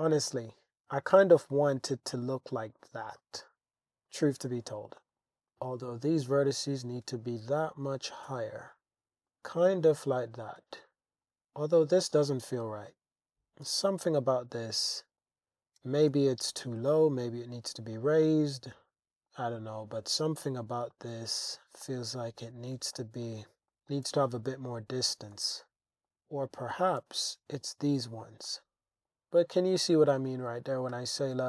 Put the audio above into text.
Honestly, I kind of want it to look like that, truth to be told. Although these vertices need to be that much higher. Kind of like that. Although this doesn't feel right. Something about this. Maybe it's too low, maybe it needs to be raised. I don't know, but something about this feels like it needs to have a bit more distance. Or perhaps it's these ones. But can you see what I mean right there when I say,